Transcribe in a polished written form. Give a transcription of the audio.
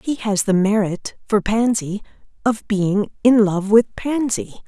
He has the merit, for Pansy, of being in love with Pansy.